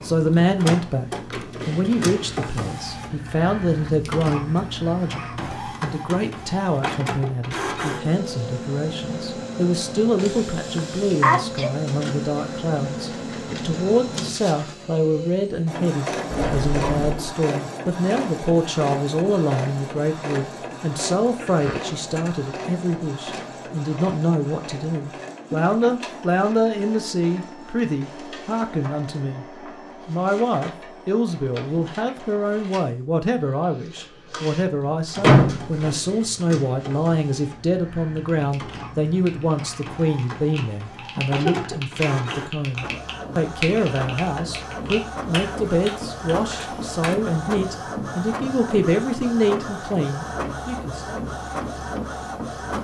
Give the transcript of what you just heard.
So the man went back, and when he reached the palace, he found that it had grown much larger, and a great tower had been added with handsome decorations. There was still a little patch of blue in the sky among the dark clouds, but toward the south they were red and heavy, as in a bad storm. But now the poor child was all alone in the great wood, and so afraid that she started at every bush, and did not know what to do. "Flounder, flounder in the sea, prithee, hearken unto me. My wife, Ilsebil, will have her own way, whatever I wish, whatever I say." When they saw Snow White lying as if dead upon the ground, they knew at once the Queen had been there, and they looked and found the comb. "Take care of our house. Quick, make the beds, wash, sew and knit, and if you will keep everything neat and clean, you can stay."